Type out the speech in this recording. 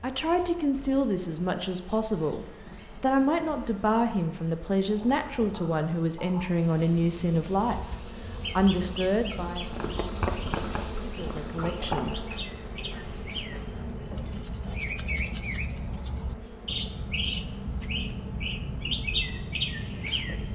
I tried to conceal this as much as possible, that I might not debar him from the pleasures natural to one who was entering on a new scene of life, undisturbed by recollection.